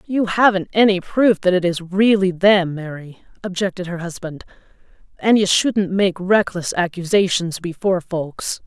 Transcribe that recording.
You haven't any proof that it is really them, Mary, objected her husband. And you shouldn't make reckless accusations before folks.